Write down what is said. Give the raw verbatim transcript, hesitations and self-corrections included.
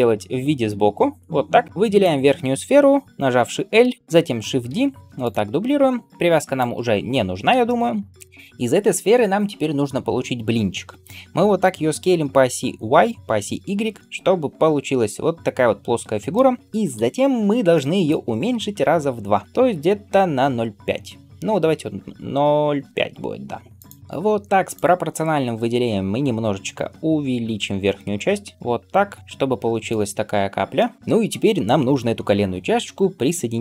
делать в виде сбоку. Вот так. Выделяем верхнюю сферу, нажавши L, затем Shift-D. Вот так дублируем. Привязка нам уже не нужна, я думаю. Из этой сферы нам теперь нужно получить блинчик. Мы вот так ее скейлим по оси Y, по оси Y, чтобы получилась вот такая вот плоская фигура. И затем мы должны ее уменьшить раза в два. То есть где-то на ноль целых пять. Ну, давайте вот ноль целых пять будет, да. Вот так с пропорциональным выделением мы немножечко увеличим верхнюю часть. Вот так, чтобы получилась такая капля. Ну и теперь нам нужно эту коленную чашечку присоединить